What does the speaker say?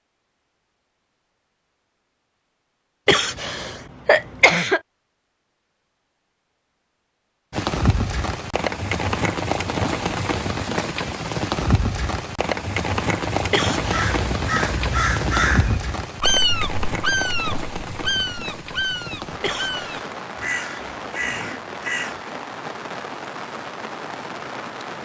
(no speech)